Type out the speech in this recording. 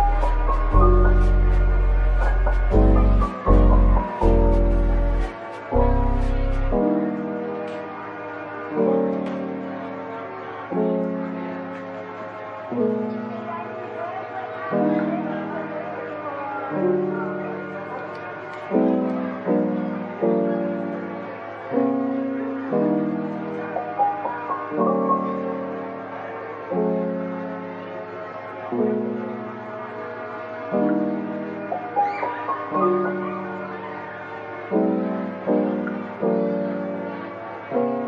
(no speech)